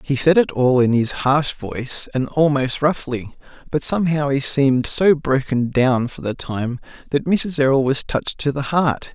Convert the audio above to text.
He said it all in his harsh voice and almost roughly, but somehow he seemed so broken down for the time that Mrs. Errol was touched to the heart.